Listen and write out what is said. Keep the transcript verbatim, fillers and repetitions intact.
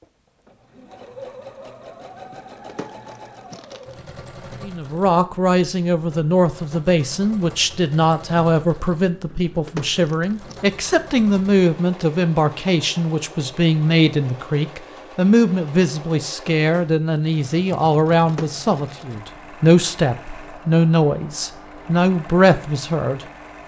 A plain of rock rising over the north of the basin, which did not, however, prevent the people from shivering. Excepting the movement of embarkation which was being made in the creek, a movement visibly scared and uneasy, all around was solitude. No step, no noise, no breath was heard.